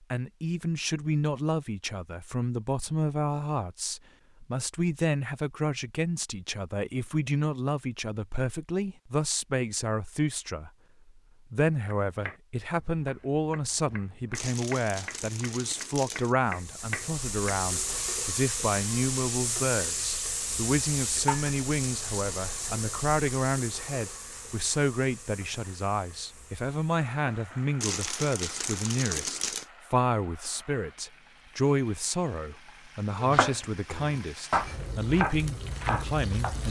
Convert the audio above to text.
And even should we not love each other from the bottom of our hearts, must we then have a grudge against each other if we do not love each other perfectly? Thus spake Zarathustra. Then, however, it happened that all on a sudden he became aware that he was flocked around and trotted around as if by innumerable birds. The whizzing of so many wings, however, and the crowding around his head was so great that he shut his eyes. If ever my hand hath mingled the furthest with the nearest, fire with spirit, joy with sorrow, and the harshest with the kindest, and leaping and climbing